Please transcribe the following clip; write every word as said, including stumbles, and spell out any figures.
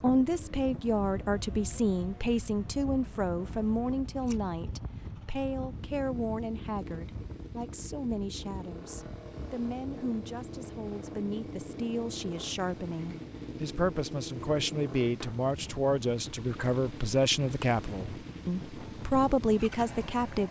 On this paved yard are to be seen, pacing to and fro from morning till night, pale, careworn, and haggard, like so many shadows, the men whom justice holds beneath the steel she is sharpening. His purpose must unquestionably be to march towards us to recover possession of the capital. Probably because the captive